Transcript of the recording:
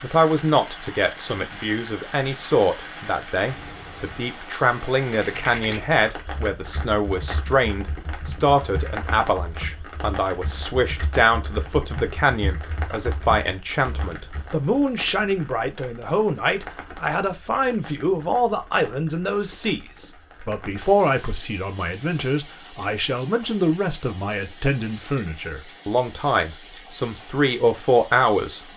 But I was not to get summit views of any sort that day. The deep trampling near the canyon head, where the snow was strained, started an avalanche, and I was swished down to the foot of the canyon as if by enchantment. The moon shining bright during the whole night, I had a fine view of all the islands in those seas. But before I proceed on my adventures, I shall mention the rest of my attendant furniture. A long time, some 3 or 4 hours,